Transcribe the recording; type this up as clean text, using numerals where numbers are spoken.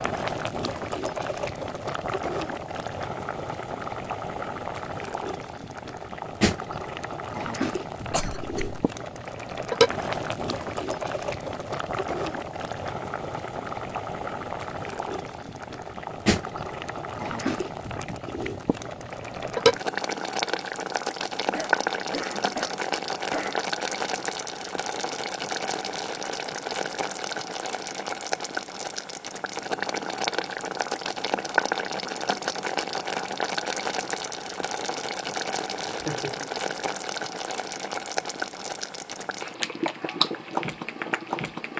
(no speech)